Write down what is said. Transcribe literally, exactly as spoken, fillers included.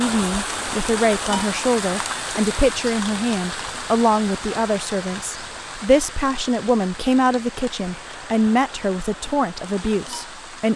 evening, with a rake on her shoulder and a pitcher in her hand, along with the other servants, this passionate woman came out of the kitchen and met her with a torrent of abuse. An